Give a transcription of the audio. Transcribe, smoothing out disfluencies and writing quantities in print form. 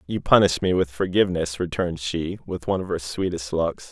"You punish me with forgiveness," returned she, with one of her sweetest looks.